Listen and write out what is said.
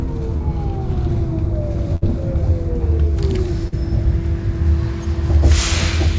(no speech)